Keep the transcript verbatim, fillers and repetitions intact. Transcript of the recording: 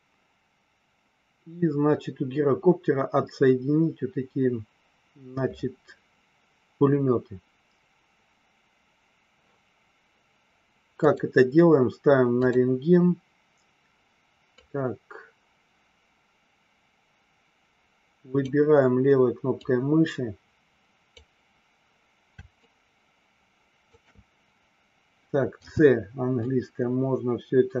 И, значит, у гирокоптера отсоединить вот эти, значит, пулеметы. Как это делаем? Ставим на рентген. Так. Выбираем левой кнопкой мыши. Так, C английская, можно все это